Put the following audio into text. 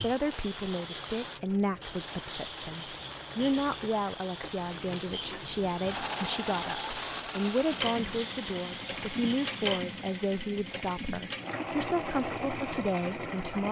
but other people noticed it, and that's what upsets him. "You're not well, Alexei Alexandrovich," she added, and she got up, and would have gone towards the door, but he moved forward as though he would stop her. "Make yourself comfortable for today, and tomorrow